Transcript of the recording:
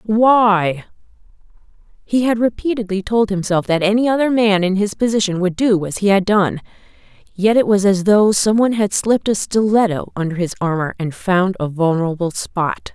Why? He had repeatedly told himself that any other man in his position would do as he had done. Yet it was as though someone had slipped a stiletto under his armor and found a vulnerable spot.